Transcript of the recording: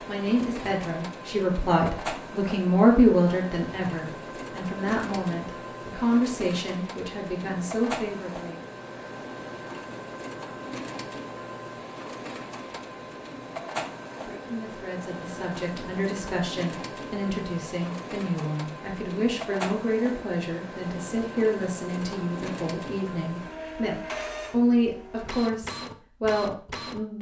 "My name is Edra," she replied, looking more bewildered than ever, and from that moment the conversation, which had begun so favorably, breaking the threads of the subject under discussion and introducing the new one. "I could wish for no greater pleasure than to sit here listening to you the whole evening. Only, of course, well,